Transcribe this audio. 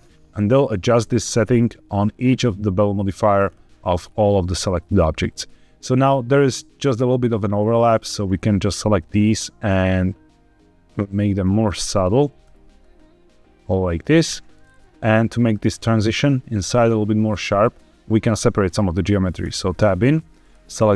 and they'll adjust this setting on each of the bevel modifier of all of the selected objects. So now there is just a little bit of an overlap, so we can just select these and make them more subtle, all like this. And to make this transition inside a little bit more sharp, we can separate some of the geometry. So tab in, select